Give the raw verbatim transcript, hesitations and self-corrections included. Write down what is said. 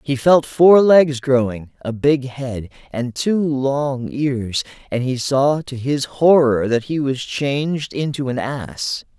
He felt four legs growing, a big head, and two long ears, and he saw to his horror that he was changed into an ass.